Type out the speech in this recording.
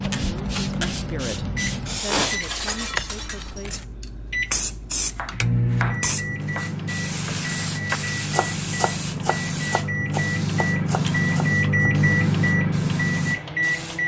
True spirit. Fancy had come to take her place.